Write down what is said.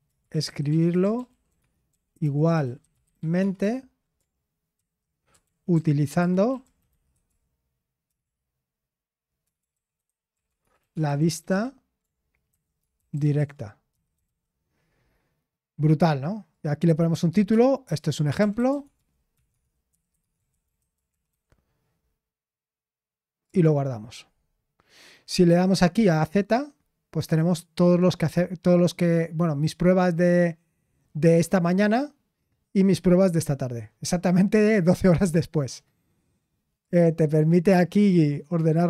escribirlo igualmente utilizando la vista directa. Brutal, ¿no? Y aquí le ponemos un título. Este es un ejemplo. Y lo guardamos. Si le damos aquí a Z, pues tenemos mis pruebas de esta mañana y mis pruebas de esta tarde. Exactamente 12 horas después. Te permite aquí ordenar